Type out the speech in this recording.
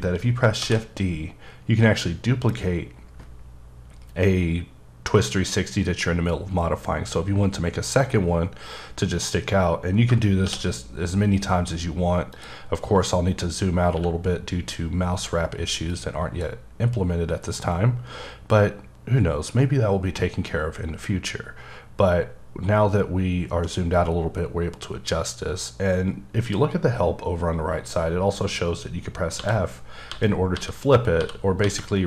that if you press Shift D, you can actually duplicate a twist 360 that you're in the middle of modifying. So if you want to make a second one to just stick out, and you can do this just as many times as you want. Of course, I'll need to zoom out a little bit due to mouse wrap issues that aren't yet implemented at this time, but who knows, maybe that will be taken care of in the future. But now that we are zoomed out a little bit, we're able to adjust this. And if you look at the help over on the right side, it also shows that you can press F in order to flip it, or basically